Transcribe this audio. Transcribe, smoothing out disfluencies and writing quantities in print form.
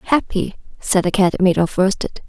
"Happy," said the cat made of worsted.